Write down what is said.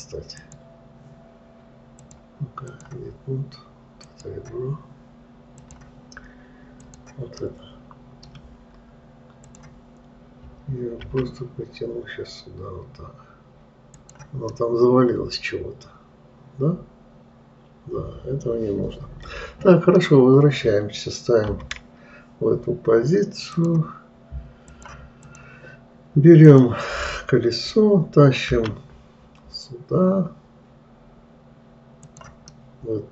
Ok, ini pun kita cari dulu. Вот это. Я просто потяну сейчас сюда вот так. Но там завалилось чего-то. Да? Да, этого не нужно. Так, хорошо, возвращаемся, ставим в эту позицию. Берем колесо, тащим сюда. Вот